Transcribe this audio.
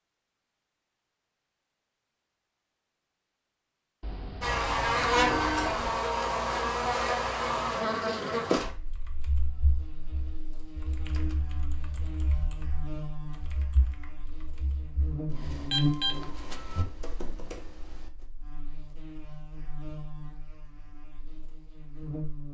(no speech)